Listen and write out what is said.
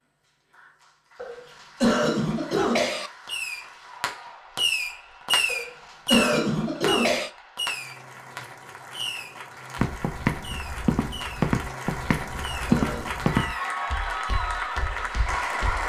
(no speech)